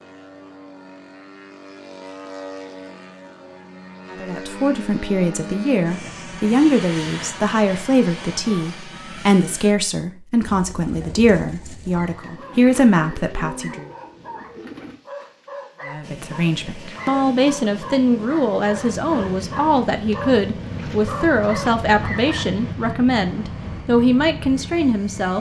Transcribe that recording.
At 4 different periods of the year, the younger the leaves, the higher flavored the tea, and the scarcer, and consequently the dearer, the article. Here is a map that Patsy drew of its arrangement. A small basin of thin gruel as his own was all that he could, with thorough self-approbation, recommend, though he might constrain himself